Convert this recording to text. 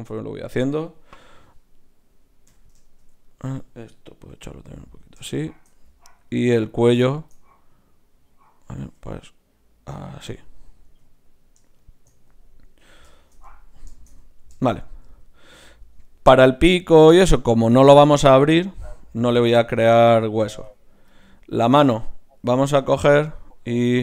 conforme lo voy haciendo. Esto puedo echarlo también un poquito así. Y el cuello, pues así. Vale. Para el pico y eso, como no lo vamos a abrir, no le voy a crear hueso. La mano, vamos a coger y